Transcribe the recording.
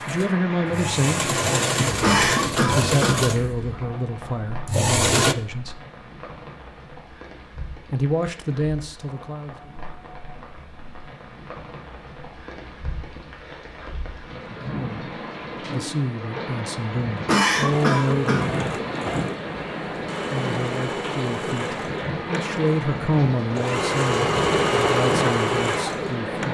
Did you ever hear my mother sing? We sat together over her little fire on occasions. And he watched the dance till the clouds. I see you were dancing doing it. She laid her comb on the yard side.